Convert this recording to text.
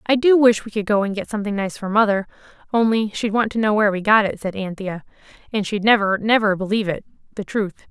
I do wish we could go and get something nice for Mother, only she'd want to know where we got it, said Anthea, and she'd never believe it, the truth.